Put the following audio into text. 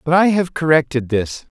But I have corrected this.